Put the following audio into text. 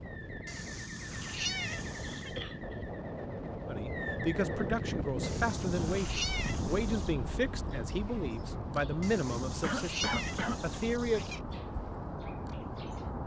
Because production grows faster than wages. Wages being fixed, as he believes, by the minimum of subsistence. A theory of...